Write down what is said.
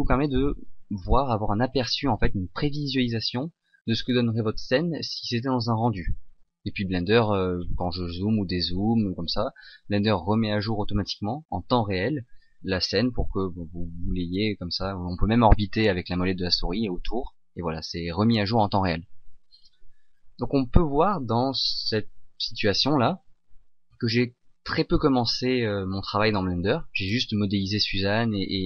vous permet de avoir un aperçu, en fait, une prévisualisation de ce que donnerait votre scène si c'était dans un rendu. Et puis Blender, quand je zoome ou dézoome comme ça, Blender remet à jour automatiquement, en temps réel, la scène pour que vous l'ayez comme ça. On peut même orbiter avec la molette de la souris autour, et voilà, c'est remis à jour en temps réel. Donc on peut voir dans cette situation là que j'ai très peu commencé mon travail dans Blender. J'ai juste modélisé Suzanne et